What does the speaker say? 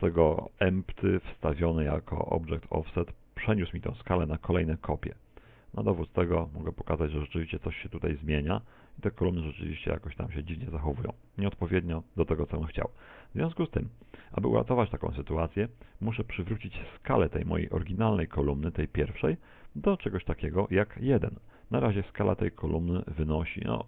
tego empty wstawiony jako object offset przeniósł mi tę skalę na kolejne kopie. Na dowód tego mogę pokazać, że rzeczywiście coś się tutaj zmienia i te kolumny rzeczywiście jakoś tam się dziwnie zachowują. Nieodpowiednio do tego, co bym chciał. W związku z tym, aby uratować taką sytuację, muszę przywrócić skalę tej mojej oryginalnej kolumny, tej pierwszej, do czegoś takiego jak 1. Na razie skala tej kolumny wynosi